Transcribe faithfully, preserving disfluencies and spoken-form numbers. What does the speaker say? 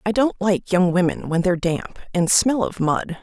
I don't like young women when they're damp and smell of mud.